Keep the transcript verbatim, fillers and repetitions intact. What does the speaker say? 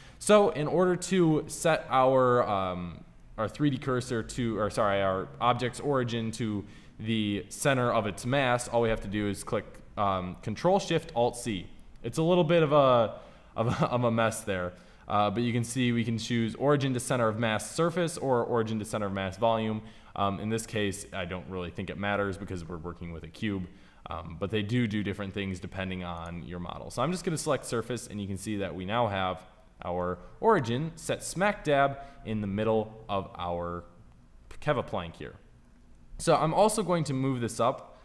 So in order to set our um, our three D cursor to, or sorry, our object's origin to the center of its mass, all we have to do is click um, Control Shift Alt C. It's a little bit of a of a, of a mess there, uh, but you can see we can choose origin to center of mass surface or origin to center of mass volume. Um, in this case, I don't really think it matters because we're working with a cube, um, but they do do different things depending on your model. So I'm just going to select surface, and you can see that we now have our origin set smack dab in the middle of our Keva plank here. So I'm also going to move this up